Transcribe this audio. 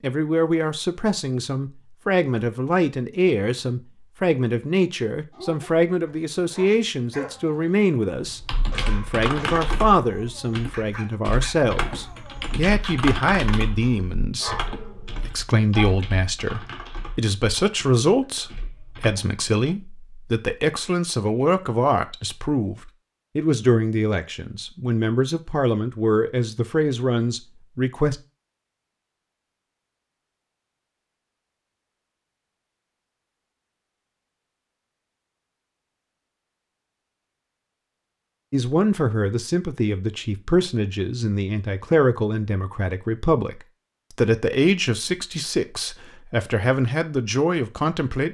Everywhere we are suppressing some fragment of light and air, some fragment of nature, some fragment of the associations that still remain with us, some fragment of our fathers, some fragment of ourselves. "Get ye behind me, demons!" exclaimed the old master. "It is by such results," adds McSilly, "that the excellence of a work of art is proved." It was during the elections, when members of Parliament were, as the phrase runs, requested won for her the sympathy of the chief personages in the anti-clerical and democratic republic. That at the age of 66, after having had the joy of contemplating